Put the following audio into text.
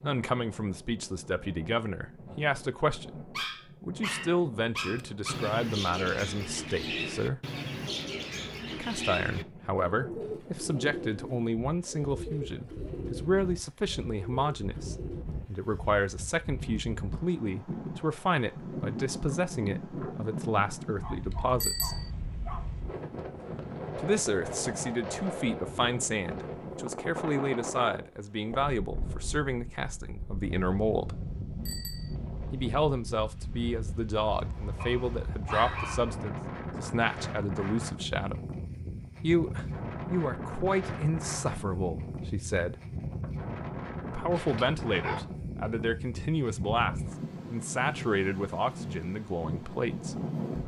None coming from the speechless deputy governor, he asked a question. Would you still venture to describe the matter as a mistake, sir? Cast iron, however, if subjected to only one single fusion, is rarely sufficiently homogeneous, and it requires a second fusion completely to refine it by dispossessing it of its last earthly deposits. To this earth succeeded 2 feet of fine sand, which was carefully laid aside as being valuable for serving the casting of the inner mold. He beheld himself to be as the dog in the fable that had dropped the substance to snatch at a delusive shadow. You are quite insufferable, she said. Powerful ventilators added their continuous blasts and saturated with oxygen the glowing plates.